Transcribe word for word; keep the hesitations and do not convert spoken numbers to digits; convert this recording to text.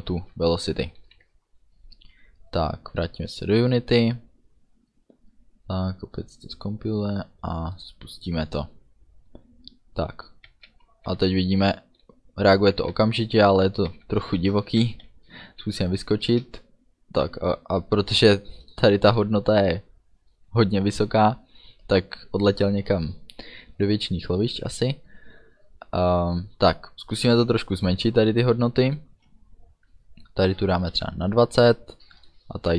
tu velocity. Tak, vrátíme se do Unity. Tak, opět to zkompiluje a spustíme to. Tak. A teď vidíme, reaguje to okamžitě, ale je to trochu divoký. Zkusím vyskočit. Tak a, a protože tady ta hodnota je hodně vysoká, tak odletěl někam do věčných lovišť asi. Um, tak, zkusíme to trošku zmenšit, tady ty hodnoty. Tady tu dáme třeba na dvacet a tady